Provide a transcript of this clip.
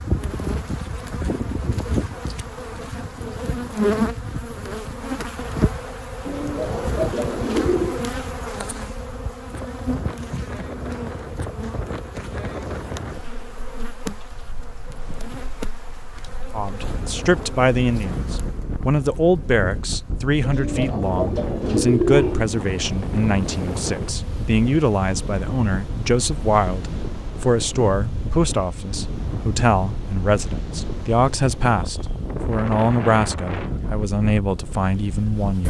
Stripped by the Indians. One of the old barracks, 300 feet long, was in good preservation in 1906, being utilized by the owner, Joseph Wild, for a store, post office, hotel, and residence. The ox has passed, for in all Nebraska, I was unable to find even one yoke.